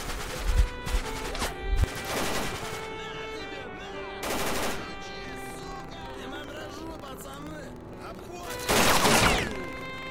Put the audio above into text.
(no speech)